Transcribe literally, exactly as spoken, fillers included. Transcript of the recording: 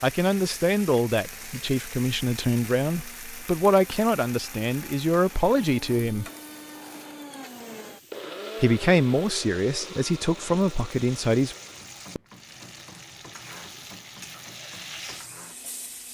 I can understand all that, the Chief Commissioner turned round, but what I cannot understand is your apology to him. He became more serious as he took from a pocket inside his